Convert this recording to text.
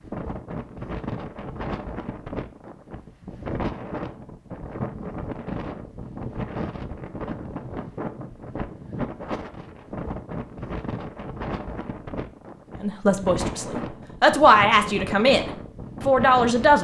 Less boisterously. That's why I asked you to come in. $4 a dozen.